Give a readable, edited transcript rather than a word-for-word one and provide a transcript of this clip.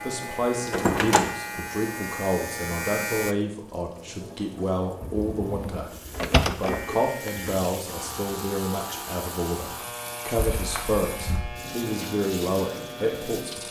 For some places to live for dreadful colds, and I don't believe I should get well all the winter, but cough and bells are still very much out of order. Covered with spirits, fever's very low at Portsmouth.